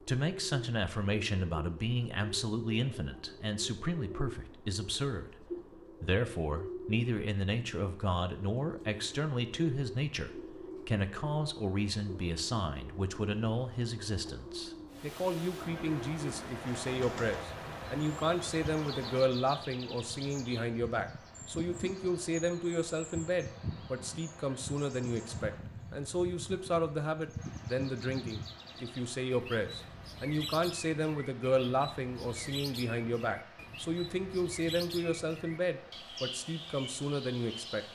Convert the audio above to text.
To make such an affirmation about a being absolutely infinite and supremely perfect is absurd. Therefore, neither in the nature of God nor externally to his nature can a cause or reason be assigned which would annul his existence. They call you creeping Jesus if you say your prayers, and you can't say them with a girl laughing or singing behind your back. So you think you'll say them to yourself in bed, but sleep comes sooner than you expect, and so you slips out of the habit. Then the drinking if you say your prayers, and you can't say them with a girl laughing or singing behind your back. So you think you'll say them to yourself in bed, but sleep comes sooner than you expect.